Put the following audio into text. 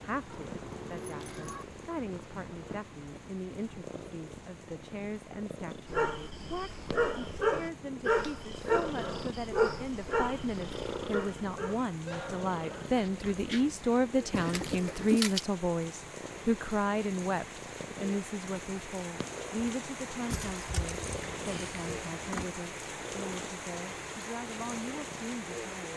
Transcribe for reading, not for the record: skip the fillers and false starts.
Half-wit, said Jasper, guiding his partner Daphne in the intricacies of the chairs and statuary. Blackbird tears them to pieces so much so that at the end of 5 minutes there was not one left alive. Then through the east door of the town came 3 little boys, who cried and wept, and this is what they told. Leave it to the town councilor, said the town councilor with a necessary to drag along. You will soon be tired.